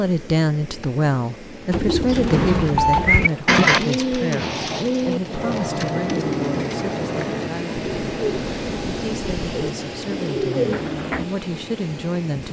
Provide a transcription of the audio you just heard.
it down into the well, and persuaded the Hebrews that God had heard his prayer, and had promised to render the Lord such as they desired, in case they would be subservient to him, and what he should enjoin them to